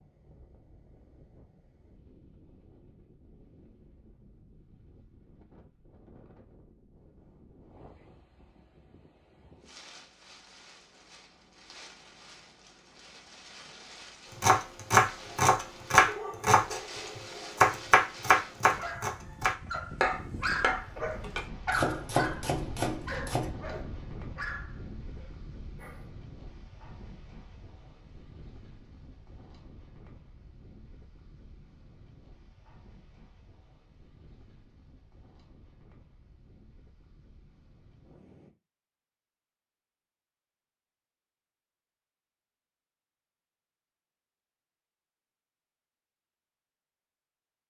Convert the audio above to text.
(no speech)